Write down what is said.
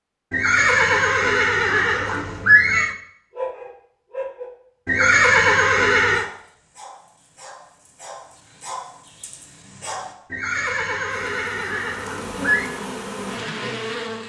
(no speech)